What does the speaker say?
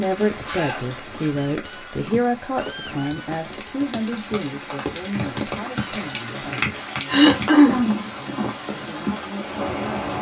"Never expected," he wrote, "to hear a coxcomb ask 200 guineas for 3 men out of town in the country.